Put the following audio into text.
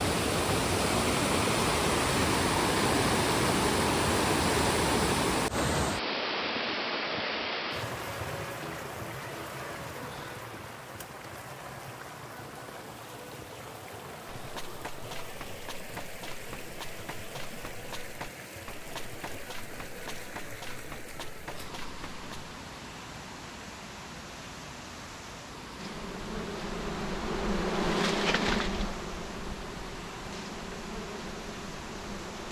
(no speech)